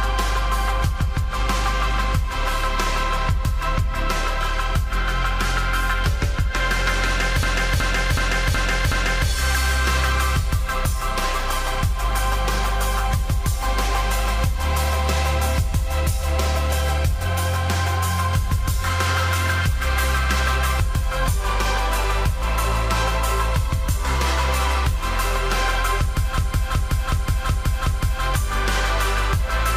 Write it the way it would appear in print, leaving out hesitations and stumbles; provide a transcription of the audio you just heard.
(no speech)